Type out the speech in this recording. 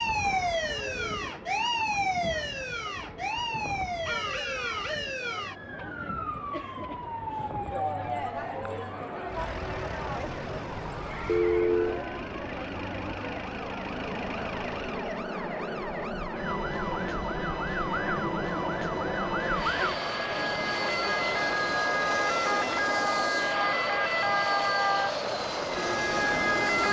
(no speech)